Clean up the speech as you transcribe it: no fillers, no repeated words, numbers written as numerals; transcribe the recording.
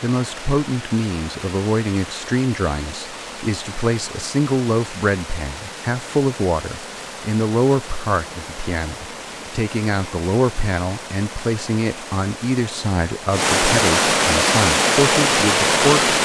The most potent means of avoiding extreme dryness is to place a single loaf bread pan, half full of water, in the lower part of the piano, taking out the lower panel and placing it on either side of the pedals on the front, forcing with the fork